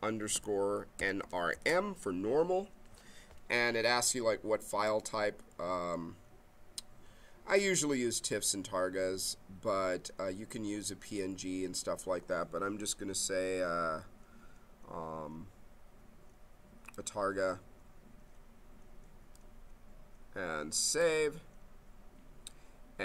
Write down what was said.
underscore NRM for normal, and it asks you like what file type. I usually use TIFFs and Targas, but you can use a PNG and stuff like that, but I'm just going to say a Targa and save.